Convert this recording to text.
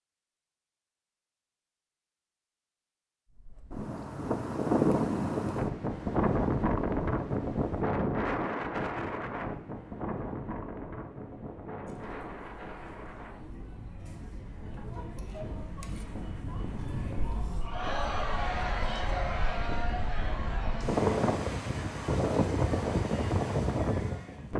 (no speech)